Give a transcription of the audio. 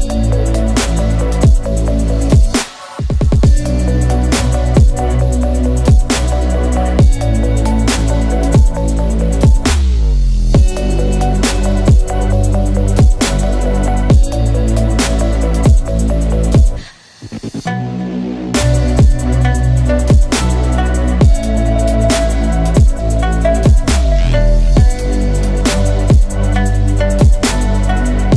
(no speech)